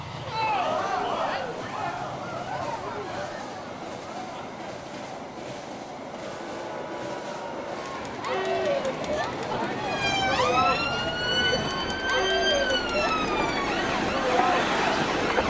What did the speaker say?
(no speech)